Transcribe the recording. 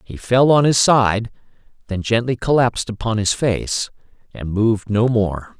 He fell on his side, then gently collapsed upon his face and moved no more.